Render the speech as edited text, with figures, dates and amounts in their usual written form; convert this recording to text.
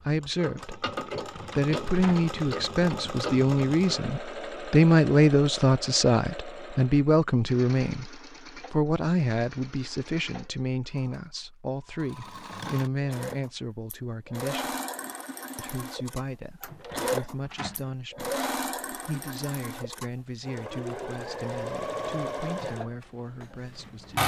I observed that if putting me to expense was the only reason, they might lay those thoughts aside and be welcome to remain, for what I had would be sufficient to maintain us, all three, in a manner answerable to our condition. Heard Zubaydah with much astonishment. He desired his Grand Vizier to request a man to acquaint him wherefore her breast was to be